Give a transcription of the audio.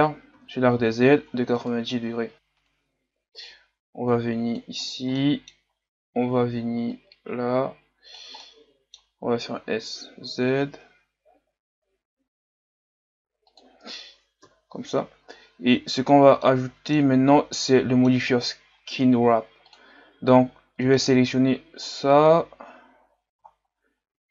J'ai l'arc des ailes de 90 degrés. On va venir ici, on va venir là, on va faire S, Z, comme ça. Et ce qu'on va ajouter maintenant, c'est le modifier Skin Wrap. Donc, je vais sélectionner ça.